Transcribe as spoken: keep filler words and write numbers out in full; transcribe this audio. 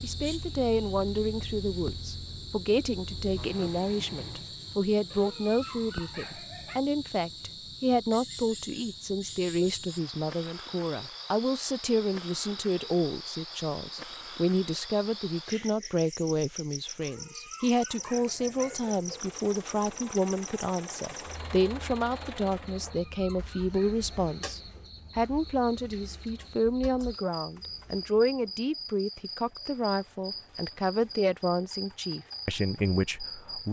He spent the day in wandering through the woods, forgetting to take any nourishment, for he had brought no food with him, and in fact he had not thought to eat since the arrest of his mother and Cora. "I will sit here and listen to it all," said Charles, when he discovered that he could not break away from his friends. He had to call several times before the frightened woman could answer. Then from out the darkness there came a feeble response. Hadden planted his feet firmly on the ground, and drawing a deep breath, he cocked the rifle and covered the advancing chief. In which